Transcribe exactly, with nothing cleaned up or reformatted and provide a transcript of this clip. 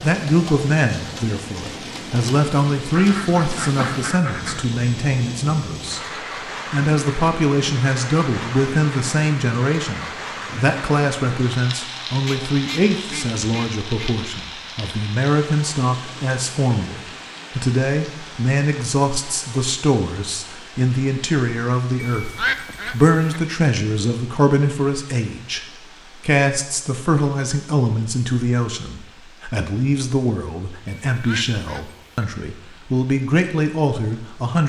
That group of men, therefore, has left only three-fourths enough descendants to maintain its numbers. And as the population has doubled within the same generation, that class represents only three-eighths as large a proportion of the American stock as formerly. Today, man exhausts the stores in the interior of the earth, burns the treasures of the Carboniferous Age, casts the fertilizing elements into the ocean, and leaves the world an empty shell. The country will be greatly altered a hundred